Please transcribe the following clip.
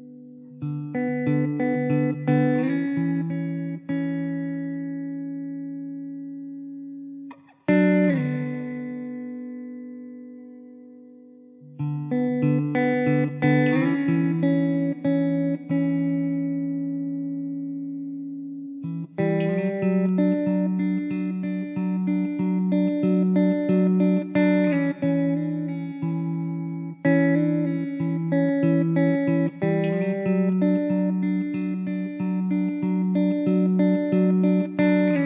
(no speech)